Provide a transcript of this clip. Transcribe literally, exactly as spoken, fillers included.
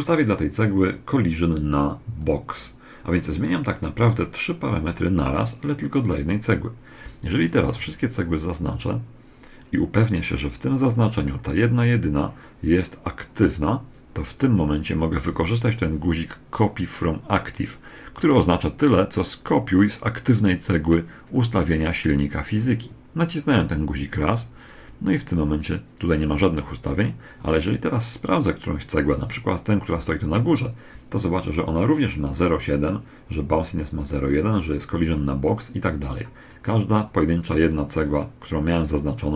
Ustawię dla tej cegły collision na box. A więc zmieniam tak naprawdę trzy parametry naraz, ale tylko dla jednej cegły. Jeżeli teraz wszystkie cegły zaznaczę i upewnię się, że w tym zaznaczeniu ta jedna jedyna jest aktywna, to w tym momencie mogę wykorzystać ten guzik Copy from Active, który oznacza tyle, co skopiuj z aktywnej cegły ustawienia silnika fizyki. Nacisnąłem ten guzik raz, no i w tym momencie tutaj nie ma żadnych ustawień, ale jeżeli teraz sprawdzę którąś cegłę, na przykład tę, która stoi tu na górze, to zobaczę, że ona również ma zero przecinek siedem, że bounciness ma zero przecinek jeden, że jest collision na box i tak dalej. Każda pojedyncza jedna cegła, którą miałem zaznaczoną,